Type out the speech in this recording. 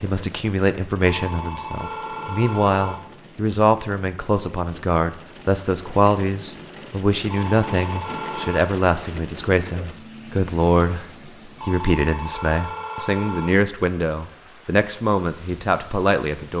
He must accumulate information on himself. Meanwhile, he resolved to remain close upon his guard, lest those qualities of which he knew nothing should everlastingly disgrace him. Good Lord, he repeated in dismay, passing the nearest window. The next moment he tapped politely at the door.